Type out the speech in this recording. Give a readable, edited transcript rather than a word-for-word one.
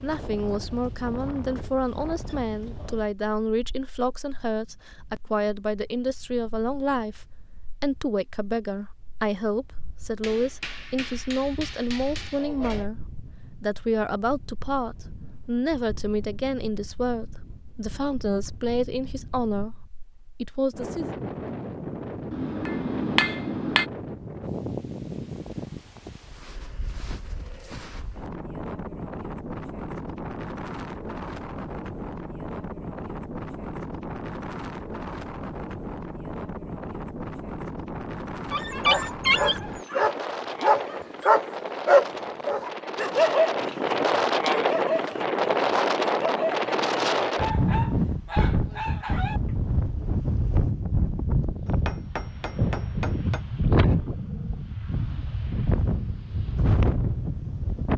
Nothing was more common than for an honest man to lie down rich in flocks and herds acquired by the industry of a long life, and to wake a beggar. "I hope," said Louis, in his noblest and most winning manner, "that we are about to part, never to meet again in this world." The fountains played in his honor. It was the season.